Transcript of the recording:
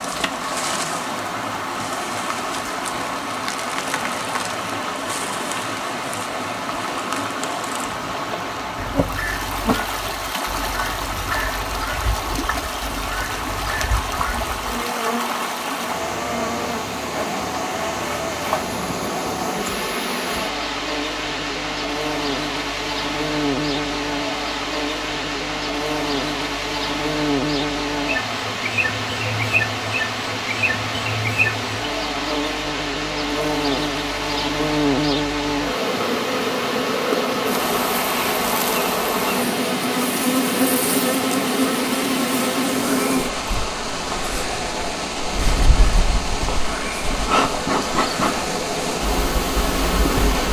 (no speech)